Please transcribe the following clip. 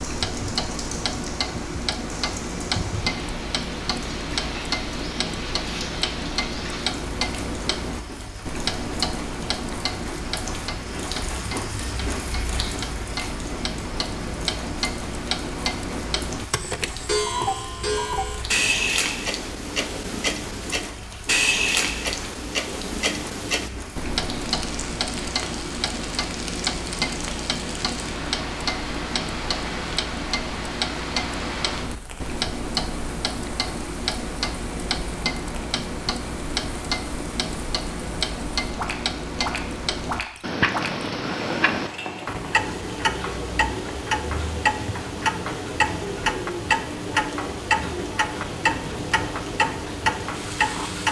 (no speech)